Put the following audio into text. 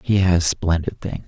He has splendid things.